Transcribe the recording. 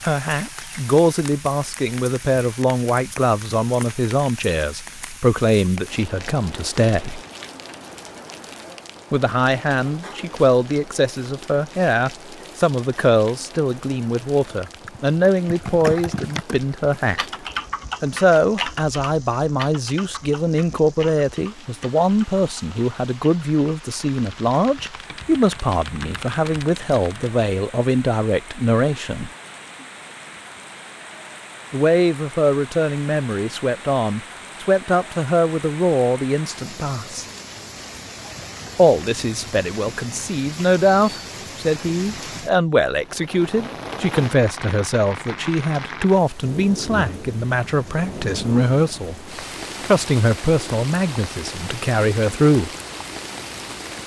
her hat gauzily basking with a pair of long white gloves on one of his armchairs, proclaimed that she had come to stay. With a high hand she quelled the excesses of her hair, some of the curls still agleam with water, and knowingly poised and pinned her hat. And so, as I by my Zeus given incorporeity was the one person who had a good view of the scene at large, you must pardon me for having withheld the veil of indirect narration. The wave of her returning memory swept on, swept up to her with a roar the instant past. "All this is very well conceived, no doubt," said he, "and well executed." She confessed to herself that she had too often been slack in the matter of practice and rehearsal, trusting her personal magnetism to carry her through.